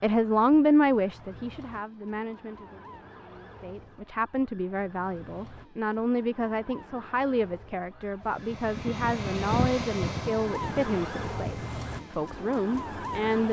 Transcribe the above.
It has long been my wish that he should have the management of his estate, which happened to be very valuable, not only because I think so highly of his character, but because he has the knowledge and the skill which fit him for the place. Folks' room, and